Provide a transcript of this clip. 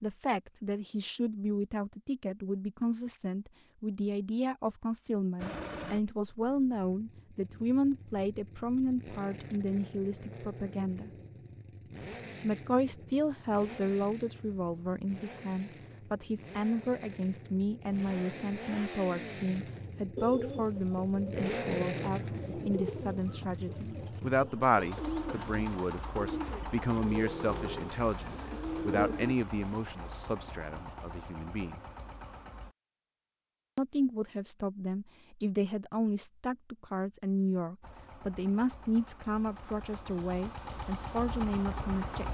The fact that he should be without a ticket would be consistent with the idea of concealment, and it was well known that women played a prominent part in the nihilistic propaganda. McCoy still held the loaded revolver in his hand, but his anger against me and my resentment towards him had both for the moment been swallowed up in this sudden tragedy. Without the body, the brain would, of course, become a mere selfish intelligence, without any of the emotional substratum of a human being. Nothing would have stopped them if they had only stuck to cards and New York, but they must needs come up Rochester way and forge a name upon a check.